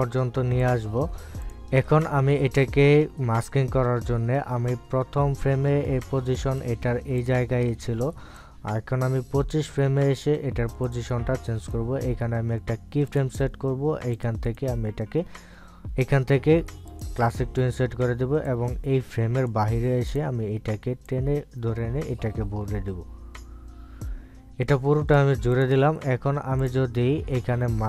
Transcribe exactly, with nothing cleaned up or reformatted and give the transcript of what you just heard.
পর্যন্ত নিয়ে আসব। এখন আমি এটাকে মাস্কিং করার জন্য আমি প্রথম ফ্রেমে এই পজিশন এটার এই জায়গায় ছিল, এখন আমি পঁচিশ ফ্রেমে এসে এটার পজিশনটা চেঞ্জ করব। এখানে আমি একটা কি ফ্রেম সেট করব, এইখান থেকে আমি এটাকে এখান থেকে ক্লাসিক টুইন সেট করে দেব এবং এই ফ্রেমের বাইরে এসে আমি এটাকে টেনে ধরে এনে এটাকে ভরে দেব। এটা পুরোটা আমি জুড়ে দিলাম। এখন আমি যদি এখানে